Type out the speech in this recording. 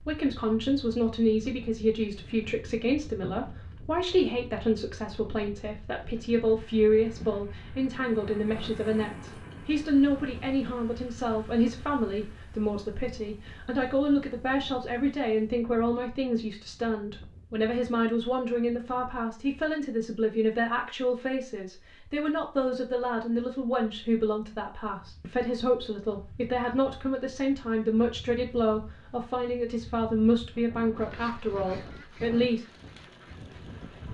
Wickham's conscience was not uneasy because he had used a few tricks against de Miller. Why should he hate that unsuccessful plaintiff, that pitiable, furious bull, entangled in the meshes of a net? He's done nobody any harm but himself and his family, the more's the pity, and I go and look at the bare shelves every day and think where all my things used to stand. Whenever his mind was wandering in the far past, he fell into this oblivion of their actual faces. They were not those of the lad and the little wench who belonged to that past. It fed his hopes a little, if there had not come at the same time the much-dreaded blow of finding that his father must be a bankrupt after all, at least.